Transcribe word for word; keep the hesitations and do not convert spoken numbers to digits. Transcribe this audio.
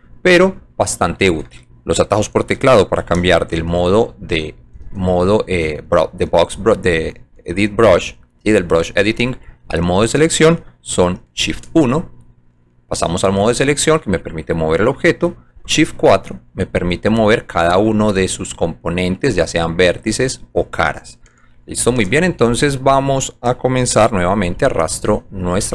pero bastante útil. Los atajos por teclado para cambiar del modo de modo eh, de box de edit brush y del brush editing al modo de selección son shift uno, pasamos al modo de selección que me permite mover el objeto, shift cuatro me permite mover cada uno de sus componentes, ya sean vértices o caras. Listo, muy bien, entonces vamos a comenzar nuevamente, arrastro nuestra